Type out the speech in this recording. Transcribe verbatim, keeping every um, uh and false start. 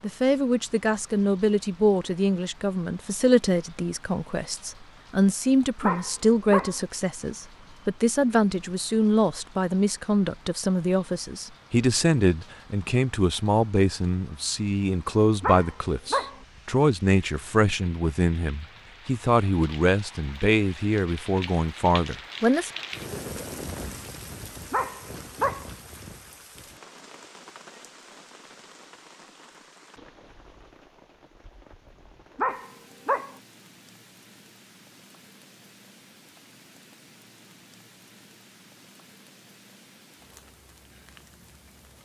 The favour which the Gascon nobility bore to the English government facilitated these conquests, and seemed to promise still greater successes, but this advantage was soon lost by the misconduct of some of the officers. He descended and came to a small basin of sea enclosed by the cliffs. Troy's nature freshened within him. He thought he would rest and bathe here before going farther. When the